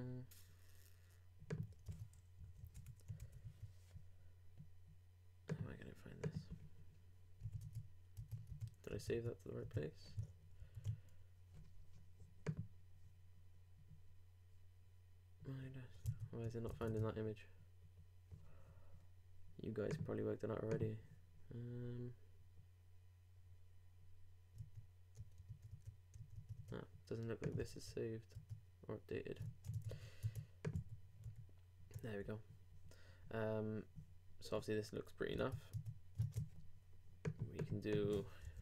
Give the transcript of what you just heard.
How am I gonna find this? Did I save that to the right place? Why is it not finding that image? You guys probably worked it out already. Doesn't look like this is saved or updated. There we go. So obviously this looks pretty enough. We can do